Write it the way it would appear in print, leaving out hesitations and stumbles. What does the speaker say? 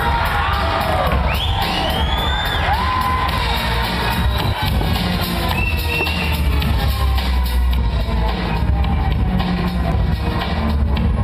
(no speech)